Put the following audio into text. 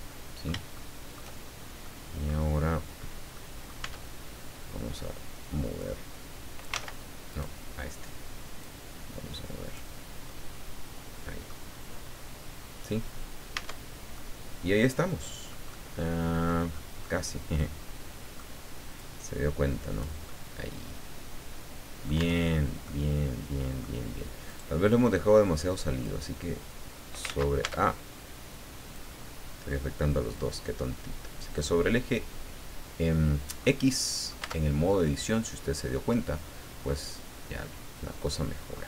¿sí? Y ahora vamos a mover, no, a este, vamos a mover ahí, ¿sí? Y ahí estamos, casi, se dio cuenta, ¿no? Ahí, bien. Tal vez lo hemos dejado demasiado salido, así que sobre A, estoy afectando a los dos, qué tontito. Así que sobre el eje X, en el modo de edición, si usted se dio cuenta, pues ya la cosa mejora.